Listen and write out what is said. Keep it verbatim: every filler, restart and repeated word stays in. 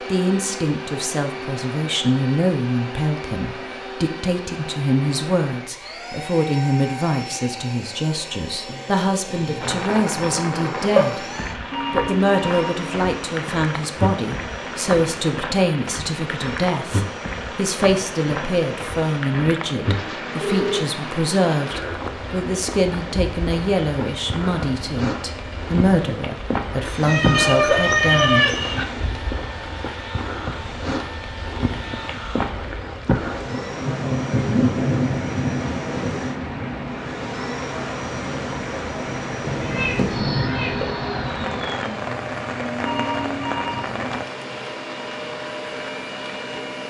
The instinct of self-preservation alone impelled him, dictating to him his words, affording him advice as to his gestures. The husband of Therese was indeed dead, but the murderer would have liked to have found his body so as to obtain a certificate of death. His face still appeared firm and rigid, the features were preserved, but the skin had taken a yellowish, muddy tint. The murderer had flung himself head down.